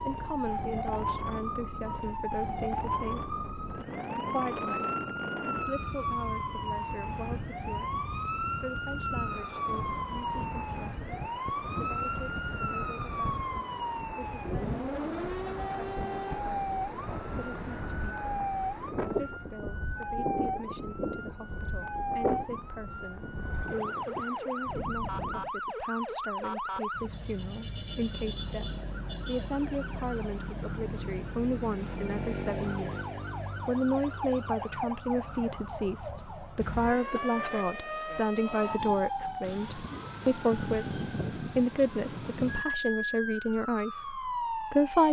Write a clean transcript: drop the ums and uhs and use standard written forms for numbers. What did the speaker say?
and commonly indulged our enthusiasm for those days of faith. The quiet life, these blissful hours of leisure well secured, for the French language in its beauty and purity, the delicate, the noble urbanity, which was then more loved and especially regarded, but has ceased to be so. The fifth bill forbade the admission into the hospital of any sick person who, in entering, did not deposit £1 to pay for his funeral, in case of death. The assembly of Parliament was obligatory only once in every 7 years. When the noise made by the trampling of feet had ceased, the crier of the Black Rod, standing by the door, exclaimed, "Wait forthwith, in the goodness, the compassion which I read in your eyes, go 5